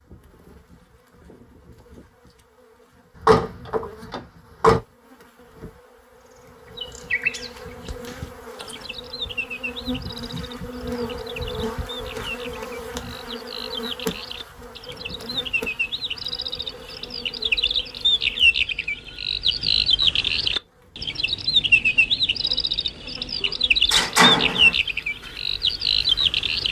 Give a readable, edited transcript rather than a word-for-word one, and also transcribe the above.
(no speech)